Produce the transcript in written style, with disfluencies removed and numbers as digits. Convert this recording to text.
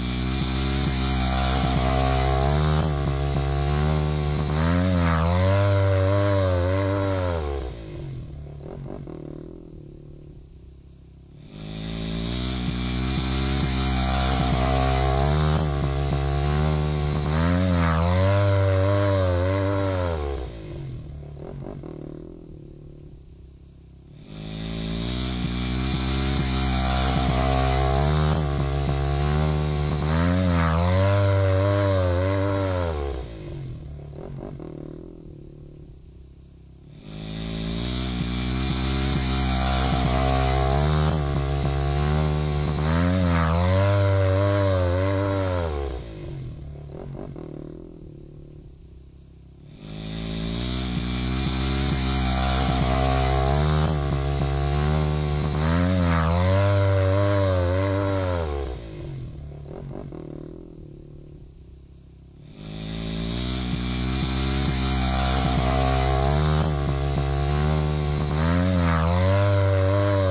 (no speech)